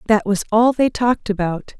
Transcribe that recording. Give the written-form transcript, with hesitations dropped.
That was all they talked about.